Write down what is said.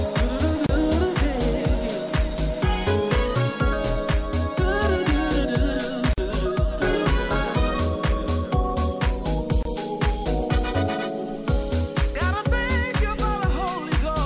(no speech)